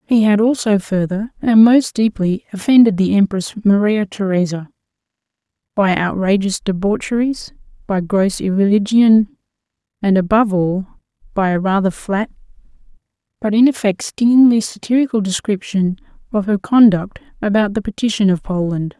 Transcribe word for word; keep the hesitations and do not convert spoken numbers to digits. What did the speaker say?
He had also further, and most deeply, offended the Empress Maria Theresa by outrageous debaucheries, by gross irreligion, and above all, by a rather flat, but in effect stingingly satirical description of her conduct about the partition of Poland.